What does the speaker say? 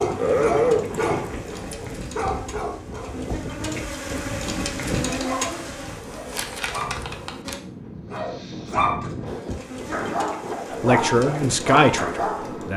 Lecturer and Sky Treasure.